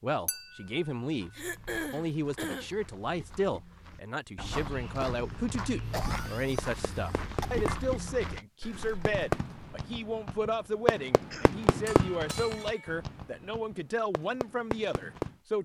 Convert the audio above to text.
Well, she gave him leave, only he was to be sure to lie still, and not to shiver and call out "hoot-toot-toot" or any such stuff. Clyde is still sick and keeps her bed, but he won't put off the wedding, and he says you are so like her that no one could tell one from the other. So